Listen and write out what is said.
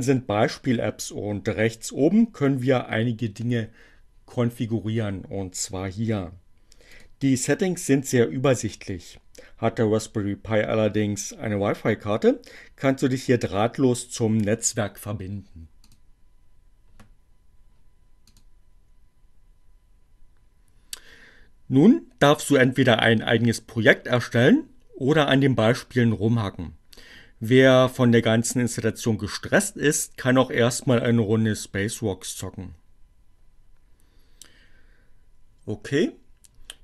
sind Beispiel-Apps und rechts oben können wir einige Dinge konfigurieren, und zwar hier. Die Settings sind sehr übersichtlich. Hat der Raspberry Pi allerdings eine Wi-Fi-Karte, kannst du dich hier drahtlos zum Netzwerk verbinden. Nun darfst du entweder ein eigenes Projekt erstellen oder an den Beispielen rumhacken. Wer von der ganzen Installation gestresst ist, kann auch erstmal eine Runde Spacewalks zocken. Okay,